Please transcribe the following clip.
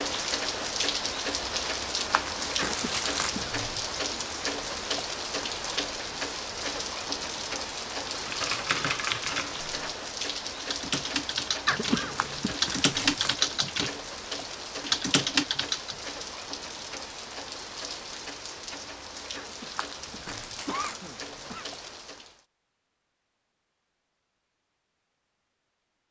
(no speech)